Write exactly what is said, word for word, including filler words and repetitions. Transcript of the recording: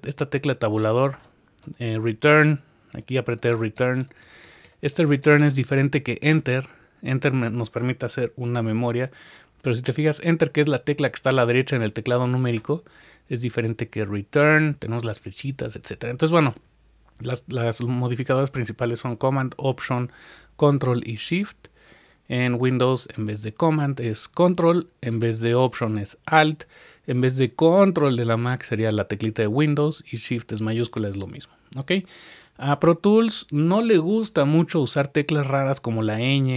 esta tecla tabulador, eh, return, aquí apreté return. Este return es diferente que enter. Enter nos permite hacer una memoria, pero si te fijas, enter, que es la tecla que está a la derecha en el teclado numérico, es diferente que return. Tenemos las flechitas, etcétera. Entonces, bueno, las, las modificadoras principales son command, option, control y shift. En Windows, en vez de command es control, en vez de option es alt, en vez de control de la Mac sería la teclita de Windows y shift es mayúscula, es lo mismo. ¿Ok? A Pro Tools no le gusta mucho usar teclas raras como la ñ